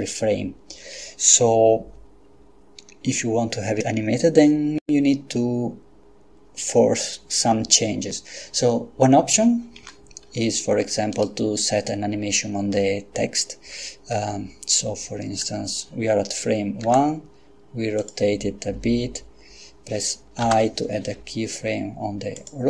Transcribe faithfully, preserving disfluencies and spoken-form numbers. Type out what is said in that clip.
frame. So if you want to have it animated, then you need to force some changes. So one option is, for example, to set an animation on the text. Um, so for instance, we are at frame one, we rotate it a bit, press I to add a keyframe on the